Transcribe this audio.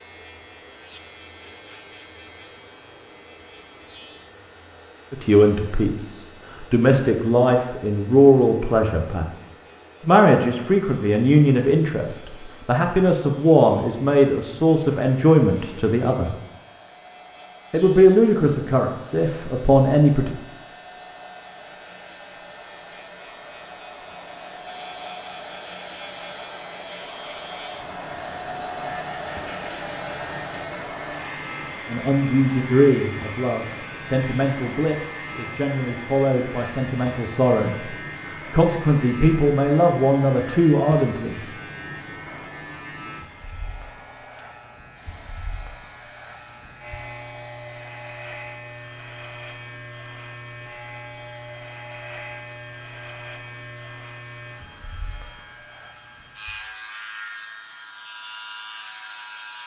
Put you into peace. Domestic life in rural pleasure path. Marriage is frequently an union of interest. The happiness of one is made a source of enjoyment to the other. It would be a ludicrous occurrence if, upon any an undue degree of love. Sentimental bliss is generally followed by sentimental sorrow. Consequently, people may love one another too ardently.